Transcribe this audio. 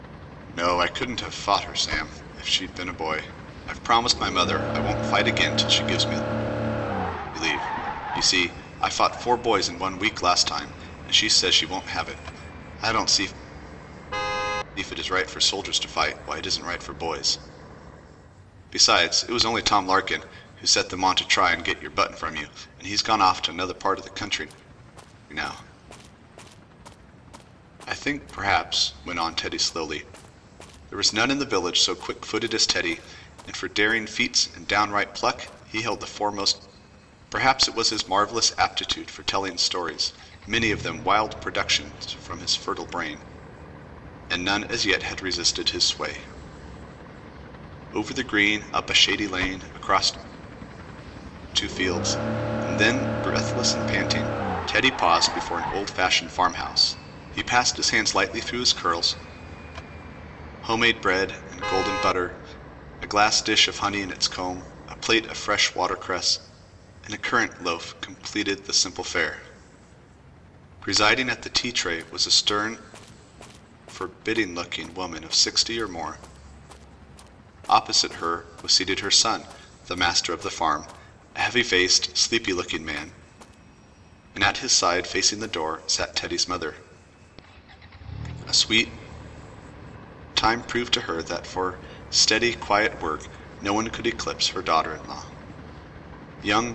No, I couldn't have fought her, Sam, if she'd been a boy. I've promised my mother I won't fight again till she gives me leave. You see, I fought 4 boys in 1 week last time, and she says she won't have it. I don't see if it is right for soldiers to fight, why it isn't right for boys. Besides, it was only Tom Larkin who set them on to try and get your button from you, and he's gone off to another part of the country now. I think, perhaps, went on Teddy slowly, there was none in the village so quick-footed as Teddy, and for daring feats and downright pluck, he held the foremost. Perhaps it was his marvelous aptitude for telling stories, many of them wild productions from his fertile brain, and none as yet had resisted his sway. Over the green, up a shady lane, across 2 fields, and then, breathless and panting, Teddy paused before an old-fashioned farmhouse. He passed his hands lightly through his curls. Homemade bread and golden butter, a glass dish of honey in its comb, a plate of fresh watercress, and a currant loaf completed the simple fare. Presiding at the tea tray was a stern, forbidding-looking woman of 60 or more. Opposite her was seated her son, the master of the farm, a heavy-faced, sleepy-looking man, and at his side, facing the door, sat Teddy's mother. A sweet time proved to her that for steady, quiet work no one could eclipse her daughter-in-law. Young